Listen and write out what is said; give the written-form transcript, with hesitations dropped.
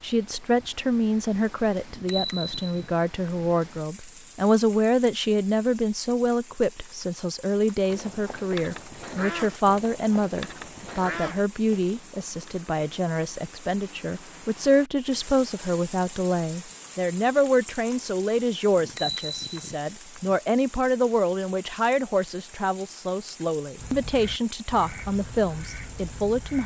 She had stretched her means and her credit to the utmost in regard to her wardrobe, and was aware that she had never been so well equipped since those early days of her career in which her father and mother had thought that her beauty, assisted by a generous expenditure, would serve to dispose of her without delay. "There never were trains so late as yours, Duchess," he said, "nor any part of the world in which hired horses travel so slowly." Invitation to talk on the films in Fullerton